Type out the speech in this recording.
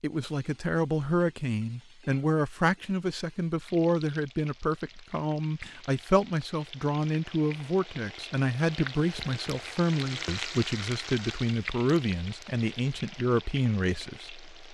It was like a terrible hurricane, and where a fraction of a second before there had been a perfect calm, I felt myself drawn into a vortex, and I had to brace myself firmly, which existed between the Peruvians and the ancient European races.